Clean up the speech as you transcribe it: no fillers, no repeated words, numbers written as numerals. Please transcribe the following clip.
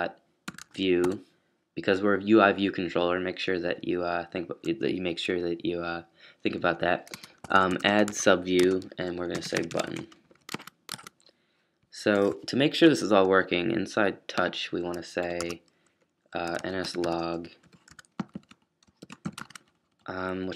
view, because we're a UI view controller, make sure that you think about that. Add subview, and we're going to say button. So to make sure this is all working, inside touch we want to say nslog,